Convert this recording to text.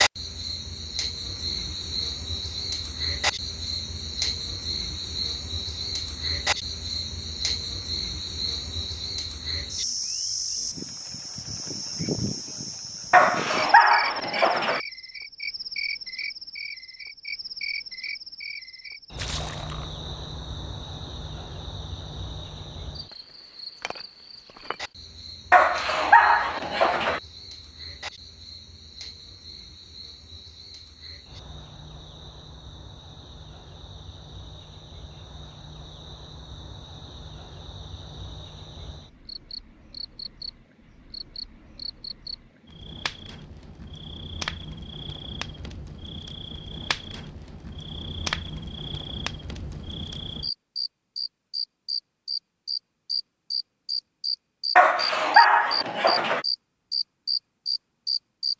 (no speech)